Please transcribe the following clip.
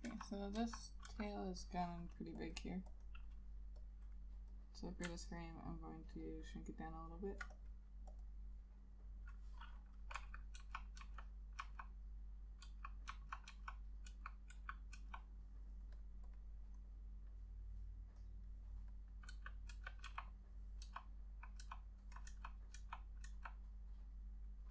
Okay, so this tail has gotten pretty big here. So for this frame, I'm going to shrink it down a little bit.